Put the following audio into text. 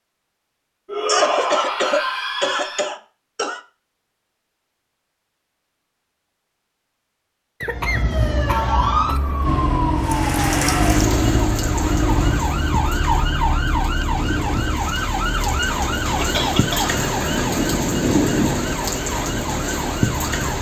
(no speech)